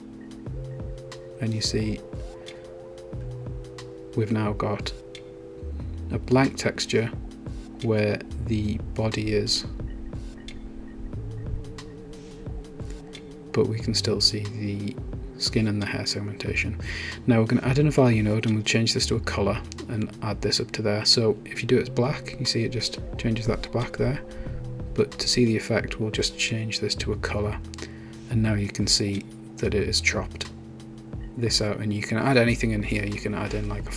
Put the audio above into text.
And you see we've now got a blank texture where the body is, but we can still see the skin and the hair segmentation. Now we're going to add in a value node and we'll change this to a color and add this up to there. So if you do it as black, you see it just changes that to black there, but to see the effect we'll just change this to a color, and now you can see that it is chopped this out. And you can add anything in here. You can add in like a